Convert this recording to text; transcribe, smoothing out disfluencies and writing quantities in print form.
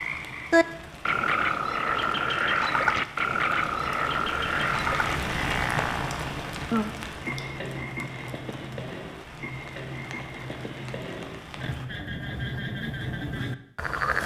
(no speech)